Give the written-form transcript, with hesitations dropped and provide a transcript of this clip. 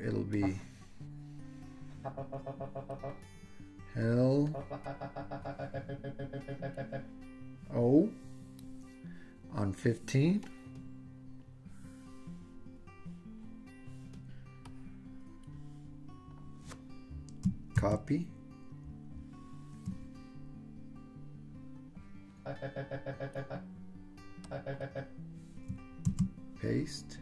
it'll be L O on 15. Copy. Paste.